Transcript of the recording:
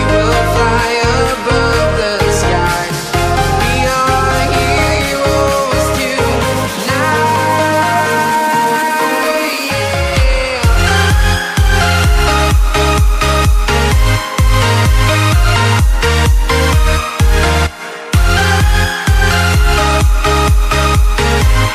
(no speech)